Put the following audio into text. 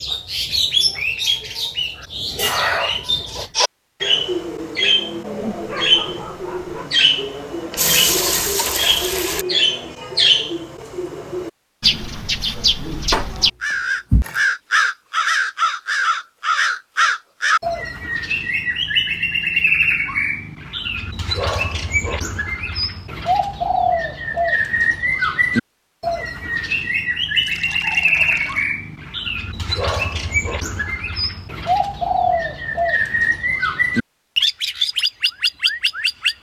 (no speech)